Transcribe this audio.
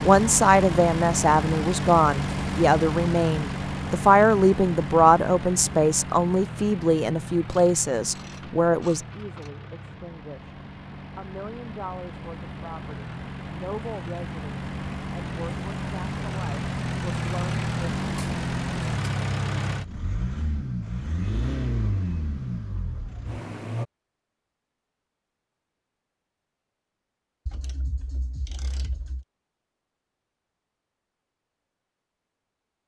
One side of Van Ness Avenue was gone, the other remained, the fire leaping the broad open space only feebly in a few places, where it was easily extinguished. $1 million worth of property, noble residents, and worthless facts alike were blown to pieces.